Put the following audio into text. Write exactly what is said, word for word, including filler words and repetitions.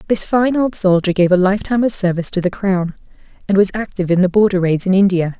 This fine old soldier gave a lifetime of service to the crown, and was active in the border raids in India,